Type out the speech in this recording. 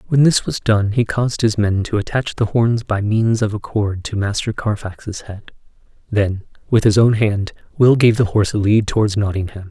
When this was done, he caused his men to attach the horns by means of a cord to Master Carfax's head. Then, with his own hand, Will gave the horse a lead towards Nottingham.